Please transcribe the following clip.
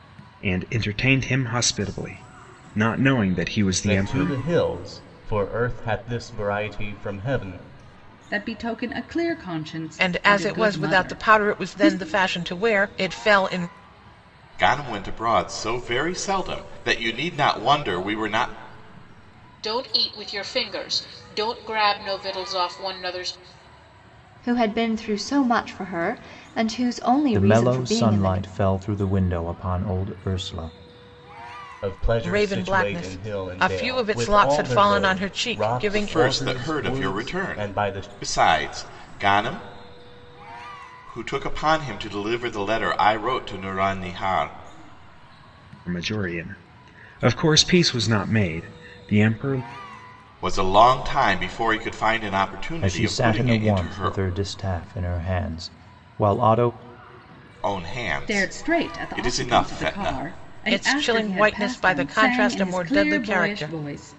and entertained him hospitably, not knowing that he was the emperor. To the hills, for earth hath this variety from heaven, that betoken a clear conscience. And as it was without the powder it was then the fashion to wear, it fell in. Ganem went abroad so very seldom that you need not wonder we were not. Don't eat with your fingers. Don't grab no victuals off one another's. Who had been through so much for her, and whose only reason for being in the sunlight fell through the window upon old Ursula. Of pleasure raven blackness. A few of its locks had fallen on her cheek, giving first that heard of your return. And besides, Ganem, who took upon him to deliver the letter I wrote to Nuran-Nihar, Majorian. Of course, peace was not made. The emperor was a long time before he could find an opportunity as she of sat putting in the warmth with her distaff in her hands, while Otto own hands stared straight at the occupants of the car. Its chilling whiteness by the contrast a more deadly character. Voice,